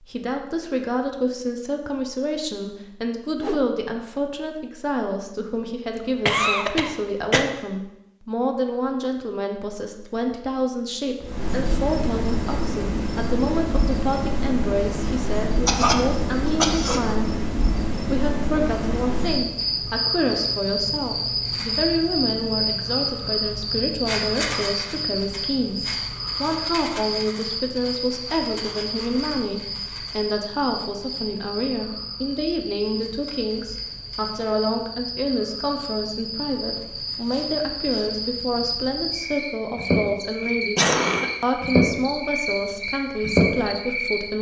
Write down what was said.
He doubtless regarded with sincere commiseration and good will the unfortunate exiles to whom he had given so freely a welcome. More than one gentleman possessed 20,000 sheep and 4,000 oxen. At the moment of the parting embrace he said, with his most amiable smile, "We have forgotten one thing, a cuirass for yourself." The very women were exhorted by their spiritual directors to carry skins. 1/2 only of this pittance was ever given him in money, and that half was often in arrear. In the evening the two kings, after a long and earnest conference in private, made their appearance before a splendid circle of lords and ladies, embarked in a small vessel scantily supplied with food and